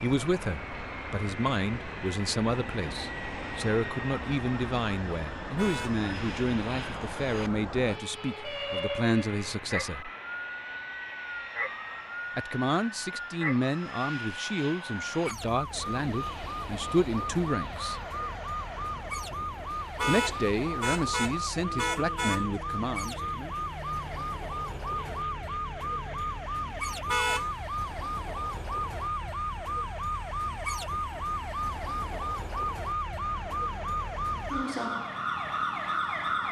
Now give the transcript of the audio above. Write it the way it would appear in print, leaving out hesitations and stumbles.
He was with her, but his mind was in some other place. Sarah could not even divine where. Who is the man who during the life of the pharaoh may dare to speak of the plans of his successor? At command, 16 men armed with shields and short darts landed and stood in 2 ranks. The next day, Ramesses sent his black men with commands.